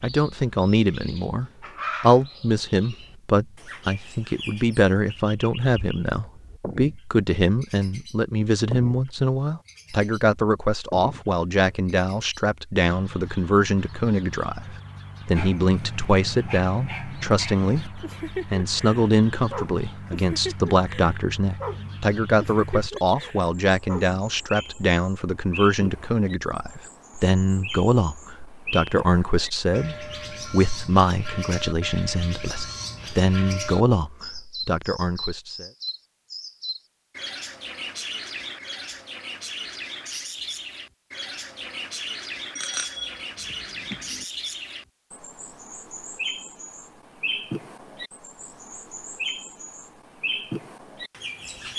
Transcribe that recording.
I don't think I'll need him anymore. I'll miss him, but I think it would be better if I don't have him now. Be good to him and let me visit him once in a while. Tiger got the request off while Jack and Dal strapped down for the conversion to Koenig Drive. Then he blinked twice at Dal, trustingly, and snuggled in comfortably against the Black Doctor's neck. Tiger got the request off while Jack and Dal strapped down for the conversion to Koenig Drive. Then go along, Dr. Arnquist said, with my congratulations and blessing. Then go along, Dr. Arnquist said.